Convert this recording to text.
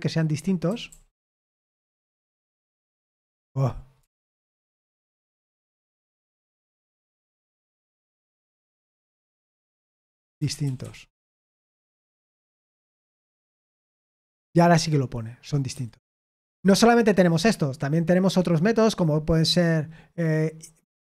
que sean distintos. Oh. Distintos. Y ahora sí que lo pone, son distintos. No solamente tenemos estos, también tenemos otros métodos como pueden ser